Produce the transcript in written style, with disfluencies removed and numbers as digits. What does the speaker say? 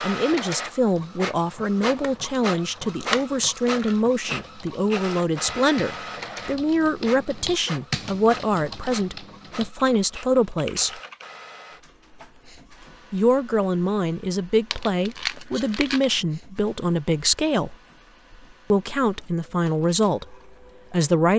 An Imagist film would offer a noble challenge to the overstrained emotion, the overloaded splendor, the mere repetition of what are at present the finest photoplays. Your Girl and Mine is a big play with a big mission built on a big scale. Will count in the final result. As the writer